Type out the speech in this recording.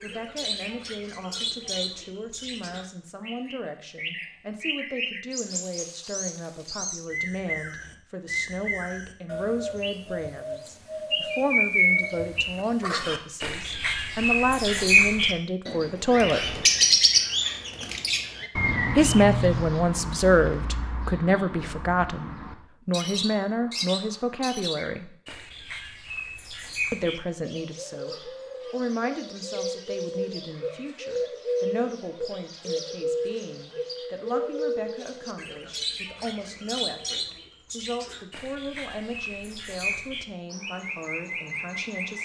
Rebecca and Emma Jane offered to go 2 or 3 miles in some one direction and see what they could do in the way of stirring up a popular demand for the Snow White and Rose Red brands, the former being devoted to laundry purposes and the latter being intended for the toilet. His method, when once observed, could never be forgotten, nor his manner, nor his vocabulary. Their present need of soap, or reminded themselves that they would need it in the future, the notable point in the case being that lucky Rebecca accomplished, with almost no effort, results that poor little Emma Jane failed to attain by hard and conscientious